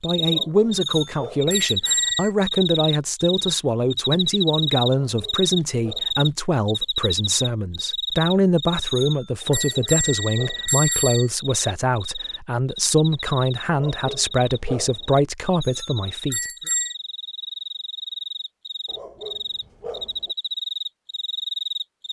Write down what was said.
By a whimsical calculation, I reckoned that I had still to swallow 21 gallons of prison tea and 12 prison sermons. Down in the bathroom at the foot of the debtor's wing, my clothes were set out, and some kind hand had spread a piece of bright carpet for my feet.